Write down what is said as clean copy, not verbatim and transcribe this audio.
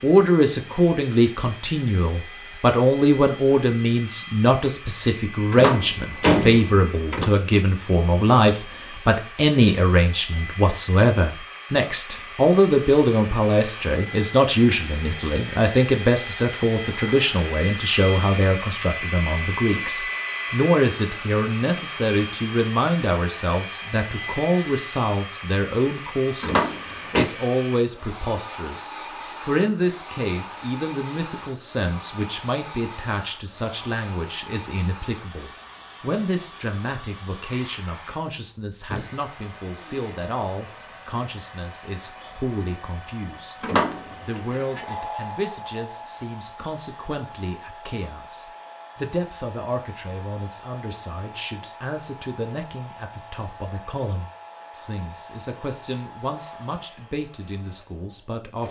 Order is accordingly continual, but only when order means not a specific arrangement favorable to a given form of life, but any arrangement whatsoever. Next, although the building of palaestra is not usual in Italy, I think it best to set forth the traditional way and to show how they are constructed among the Greeks. Nor is it here necessary to remind ourselves that to call results their own causes is always preposterous. For in this case, even the mythical sense which might be attached to such language is inapplicable. When this dramatic vocation of consciousness has not been fulfilled at all, consciousness is wholly confused. The world it envisages seems consequently a chaos. The depth of the architrave on its underside should answer to the necking at the top of the column. Things is a question once much debated in the schools, but